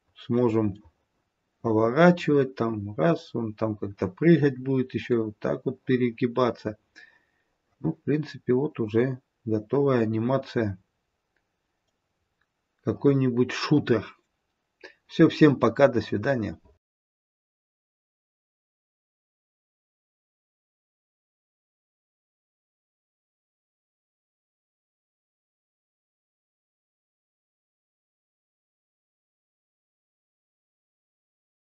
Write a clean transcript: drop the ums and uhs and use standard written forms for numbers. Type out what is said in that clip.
сможем поворачивать, там раз, он там как-то прыгать будет еще, вот так вот перегибаться. Ну, в принципе, вот уже готовая анимация. Какой-нибудь шутер. Все, всем пока, до свидания.